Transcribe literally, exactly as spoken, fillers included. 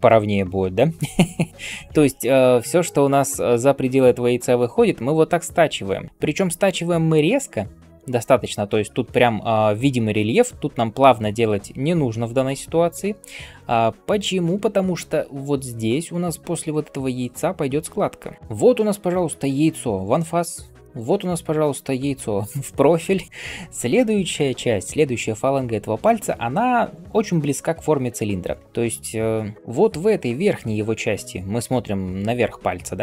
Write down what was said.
поровнее будет, да? То есть э, все, что у нас за пределы этого яйца выходит, мы вот так стачиваем. Причем стачиваем мы резко, достаточно, то есть тут прям э, видимый рельеф, тут нам плавно делать не нужно в данной ситуации. А почему? Потому что вот здесь у нас после вот этого яйца пойдет складка. Вот у нас, пожалуйста, яйцо в анфас. Вот у нас, пожалуйста, яйцо в профиль. Следующая часть, следующая фаланга этого пальца, она очень близка к форме цилиндра. То есть э, вот в этой верхней его части мы смотрим наверх пальца, да?